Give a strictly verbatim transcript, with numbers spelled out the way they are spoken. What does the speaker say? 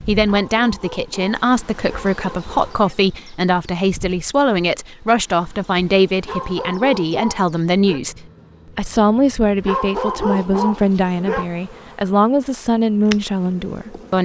He then went down to the kitchen, asked the cook for a cup of hot coffee, and after hastily swallowing it, rushed off to find David, Hippie and Reddy and tell them the news. I solemnly swear to be faithful to my bosom friend Diana Barry, as long as the sun and moon shall endure.